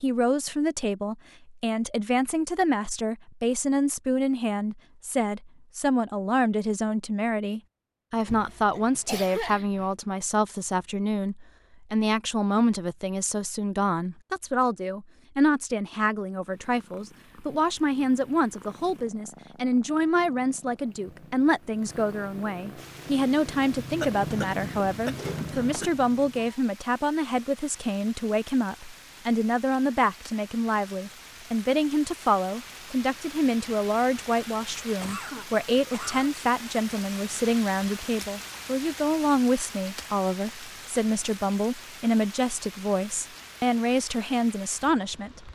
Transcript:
He rose from the table and, advancing to the master, basin and spoon in hand, said, somewhat alarmed at his own temerity, "I have not thought once today of having you all to myself this afternoon, and the actual moment of a thing is so soon gone." "That's what I'll do, and not stand haggling over trifles, but wash my hands at once of the whole business and enjoy my rents like a duke, and let things go their own way." He had no time to think about the matter, however, for Mr. Bumble gave him a tap on the head with his cane to wake him up, and another on the back to make him lively, and bidding him to follow, conducted him into a large whitewashed room, where 8 or 10 fat gentlemen were sitting round the table. "Will you go along with me, Oliver?" said Mr. Bumble, in a majestic voice. Anne raised her hands in astonishment.